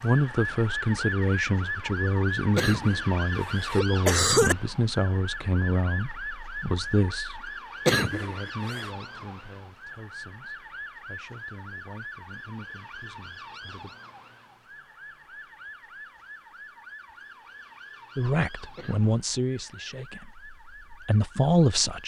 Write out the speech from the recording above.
One of the first considerations which arose in the business mind of Mr. Lord when business hours came around was this, that he had no right to impel Tellson's by sheltering the wife of an immigrant prisoner under the... Erect when once seriously shaken, and the fall of such